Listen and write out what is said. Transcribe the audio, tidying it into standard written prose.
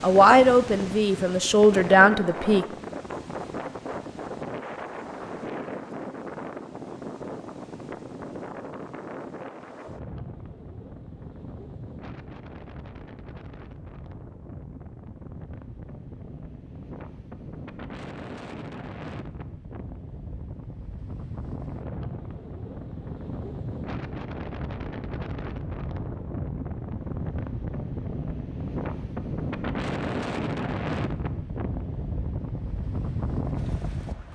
A wide open V from the shoulder down to the peak.